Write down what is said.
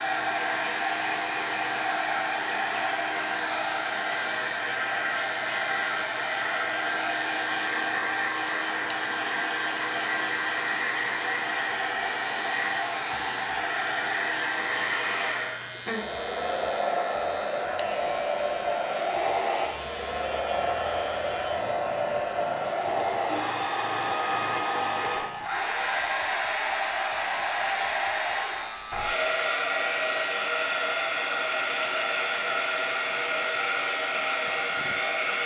(no speech)